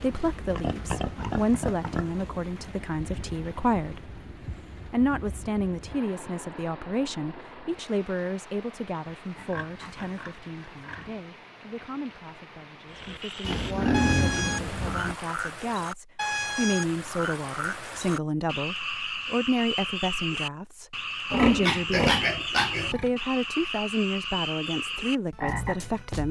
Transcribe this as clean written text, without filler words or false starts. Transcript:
They pluck the leaves, when selecting them according to the kinds of tea required. And notwithstanding the tediousness of the operation, each laborer is able to gather from 4 to 10 or 15 pounds a day of the common class of beverages consisting of water with carbonic acid gas, we may name soda water, single and double, ordinary effervescing draughts, and ginger beer. But they have had a 2,000 years battle against 3 liquids that affect them